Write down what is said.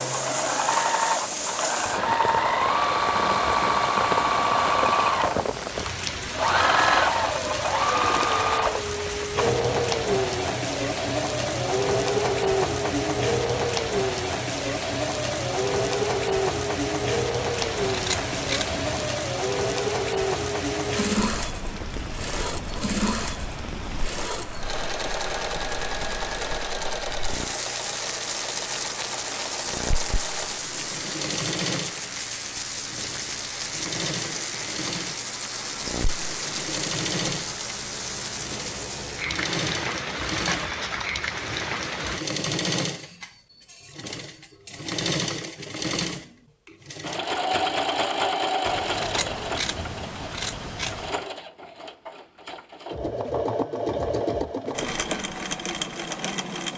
(no speech)